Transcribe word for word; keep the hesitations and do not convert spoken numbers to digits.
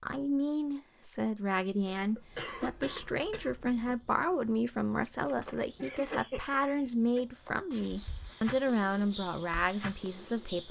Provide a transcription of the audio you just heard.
"I mean," said Raggedy Ann, "that the stranger friend had borrowed me from Marcella so that he could have patterns made from me." He hunted around and brought rags and pieces of paper